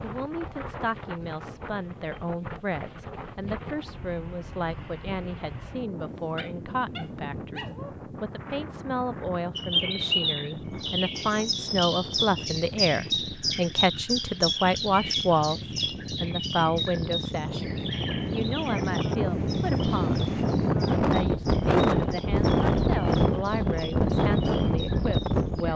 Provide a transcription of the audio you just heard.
The Wilmington stocking mills spun their own threads, and the first room was like what Annie had seen before in cotton factories, with a faint smell of oil from the machinery, and a fine snow of fluff in the air, and catching to the whitewashed walls and the foul window sashes. "You know I might feel put upon, as I used to be one of the hands myself." The library was handsomely equipped with well